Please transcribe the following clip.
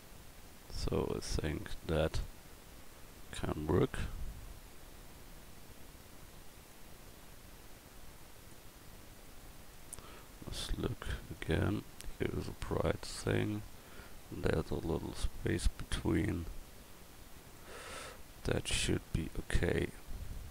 So I think that can work. Let's look again. Here's a bright thing. There's a little space between. That should be okay.